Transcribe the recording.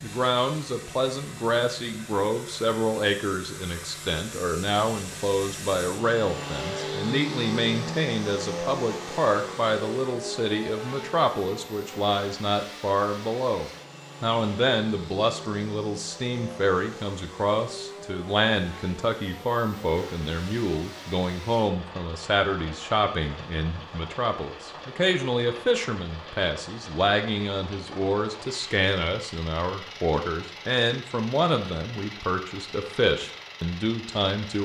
The grounds, a pleasant grassy grove several acres in extent, are now enclosed by a rail fence and neatly maintained as a public park by the little city of Metropolis, which lies not far below. Now and then the blustering little steam ferry comes across to land Kentucky farm folk and their mules going home from a Saturday's shopping in Metropolis. Occasionally a fisherman passes, lagging on his oars to scan us in our quarters, and from one of them we purchased a fish in due time to